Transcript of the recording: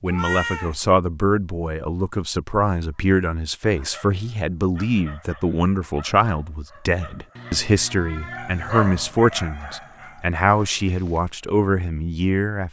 When Malefico saw the bird boy, a look of surprise appeared on his face, for he had believed that the wonderful child was dead. His history and her misfortunes, and how she had watched over him year